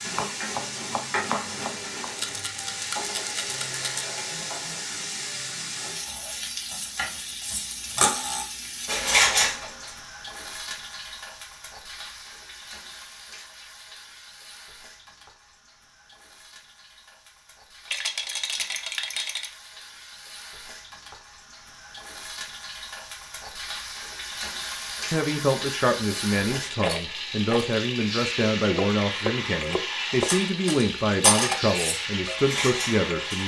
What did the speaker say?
Having felt the sharpness in Manny's tongue, and both having been dressed down by Warrant Officer McKinney, they seemed to be linked by a bond of trouble, and they stood close together to